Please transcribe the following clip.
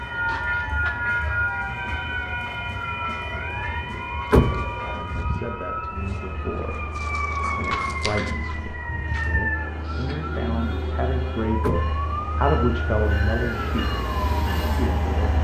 Said that to me before, and it frightens me. Okay? Here found had a gray book, out of which fell another sheep.